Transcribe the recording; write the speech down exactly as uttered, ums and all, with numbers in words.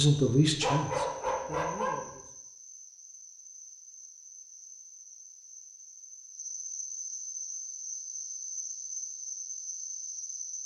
isn't the least chance.